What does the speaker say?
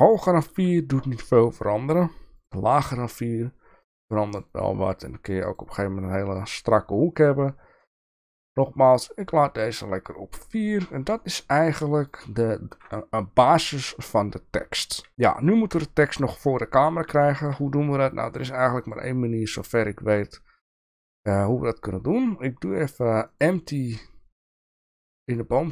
Hoger dan 4 doet niet veel veranderen. Lager dan 4 verandert wel wat. En dan kun je ook op een gegeven moment een hele strakke hoek hebben. Nogmaals, ik laat deze lekker op 4. En dat is eigenlijk de basis van de tekst. Ja, nu moeten we de tekst nog voor de camera krijgen. Hoe doen we dat? Nou, er is eigenlijk maar één manier, zover ik weet, hoe we dat kunnen doen. Ik doe even empty in de boom